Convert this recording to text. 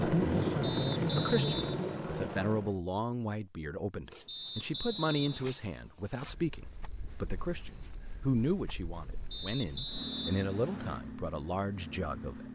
A Christian with a venerable long white beard opened it, and she put money into his hand without speaking. But the Christian, who knew what she wanted, went in, and in a little time brought a large jug of